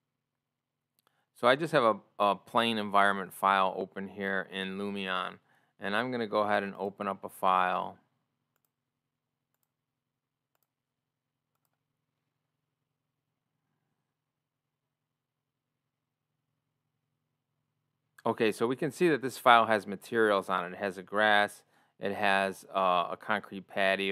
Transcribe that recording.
So I just have a plain environment file open here in Lumion, and I'm going to go ahead and open up a file. Okay, so we can see that this file has materials on it. It has a grass, it has a concrete patio.